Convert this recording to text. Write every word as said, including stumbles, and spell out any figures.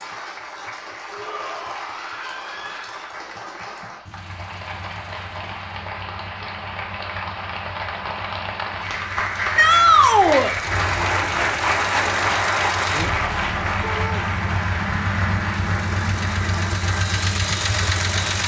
(no speech)